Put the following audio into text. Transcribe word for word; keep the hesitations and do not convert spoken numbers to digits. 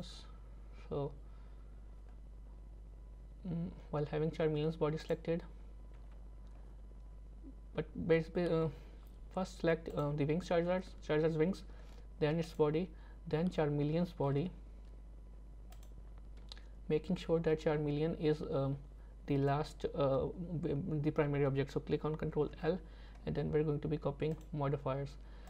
So mm, while having Charmeleon's body selected, but basically uh, first select uh, the wings Charizard's Charizard's wings, then its body, then Charmeleon's body, making sure that Charmeleon is um, the last uh, the primary object. So click on Control L, and then we're going to be copying modifiers.